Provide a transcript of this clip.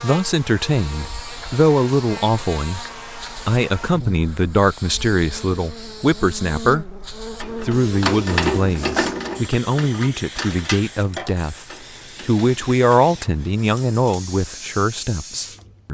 Thus entertained, though a little awfully, I accompanied the dark mysterious little whippersnapper through the woodland glades. We can only reach it through the gate of death, to which we are all tending, young and old, with sure steps.